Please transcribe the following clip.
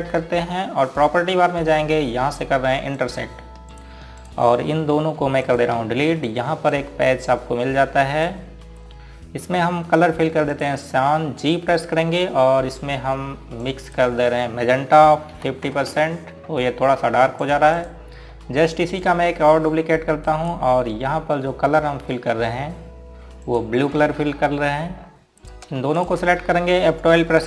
करते हैं और प्रॉपर्टी बार में जाएंगे, यहाँ से कर रहे हैं इंटरसेक्ट और इन दोनों को मैं कर दे रहा हूँ डिलीट। यहाँ पर एक पैच आपको मिल जाता है, इसमें हम कलर फिल कर देते हैं साइन, जी प्रेस करेंगे और इसमें हम मिक्स कर दे रहे हैं मैजेंटा 50%, तो ये थोड़ा सा डार्क हो जा रहा है। जस्ट इसी का मैं एक और डुप्लीकेट करता हूँ और यहाँ पर जो कलर हम फिल कर रहे हैं वो ब्लू कलर फिल कर रहे हैं। इन दोनों को सिलेक्ट करेंगे, F12 प्रेस